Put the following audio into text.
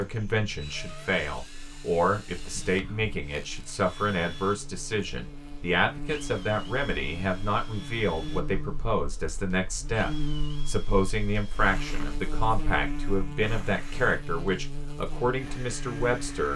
convention should fail, or if the state making it should suffer an adverse decision, the advocates of that remedy have not revealed what they proposed as the next step, supposing the infraction of the compact to have been of that character which, according to Mr. Webster,